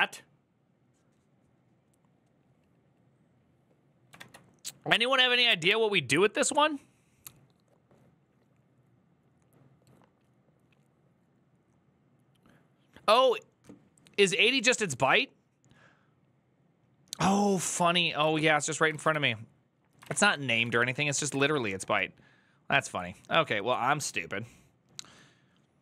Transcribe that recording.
Anyone have any idea what we do with this one? Oh, is 80 just its bite? Oh, funny. Oh, yeah, it's just right in front of me. It's not named or anything. It's just literally its bite. That's funny. Okay, well, I'm stupid.